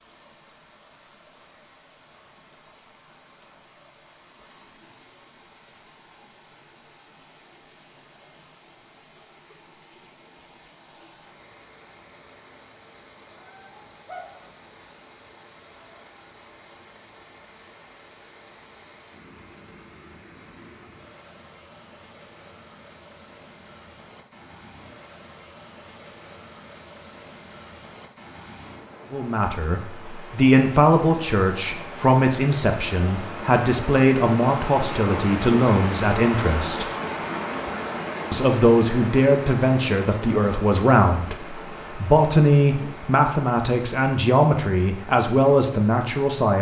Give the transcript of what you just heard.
Matter, the infallible Church, from its inception, had displayed a marked hostility to loans at interest of those who dared to venture that the earth was round. Botany, mathematics, and geometry, as well as the natural science,